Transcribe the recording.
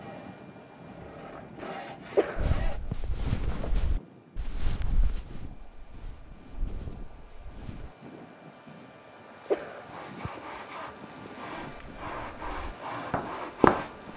(no speech)